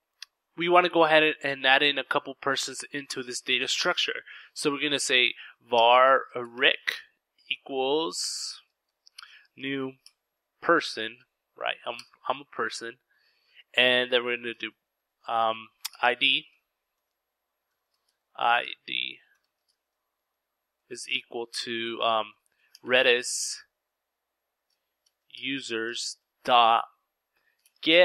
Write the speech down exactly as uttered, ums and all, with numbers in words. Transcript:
we want to go ahead and add in a couple persons into this data structure. So we're going to say var Rick equals new person, right? I'm, I'm a person. And then we're going to do um, I D. I D is equal to um, Redis users dot